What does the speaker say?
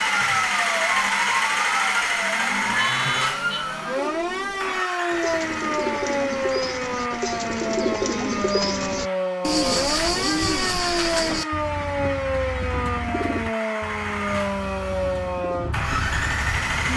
(no speech)